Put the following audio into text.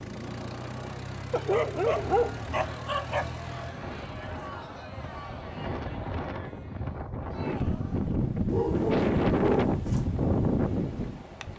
(no speech)